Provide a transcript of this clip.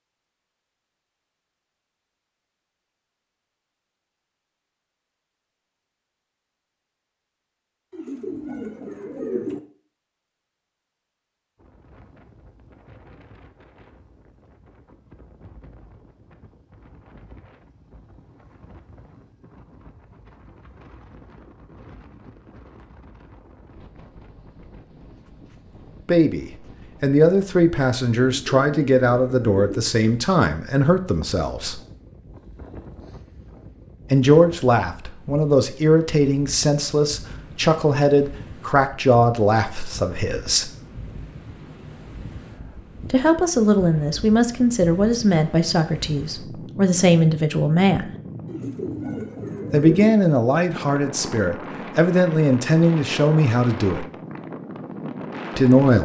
Baby, and the other 3 passengers tried to get out of the door at the same time and hurt themselves. And George laughed, one of those irritating, senseless, chuckle-headed, crack-jawed laughs of his. To help us a little in this, we must consider what is meant by Socrates, or the same individual man. They began in a light-hearted spirit, evidently intending to show me how to do it. Tin oil.